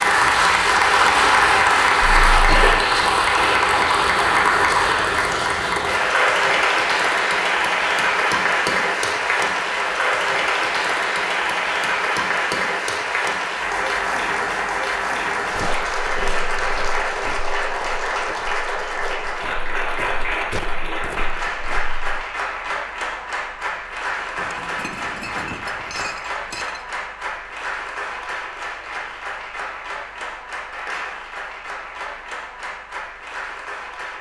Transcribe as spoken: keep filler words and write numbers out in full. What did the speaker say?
(no speech)